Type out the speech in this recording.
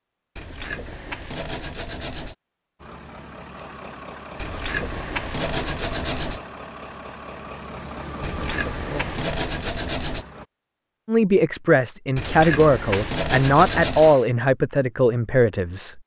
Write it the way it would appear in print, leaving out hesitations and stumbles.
Only be expressed in categorical and not at all in hypothetical imperatives.